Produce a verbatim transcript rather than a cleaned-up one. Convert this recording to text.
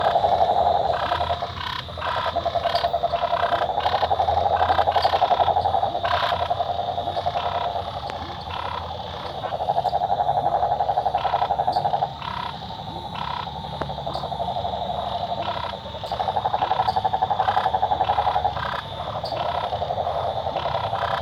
(no speech)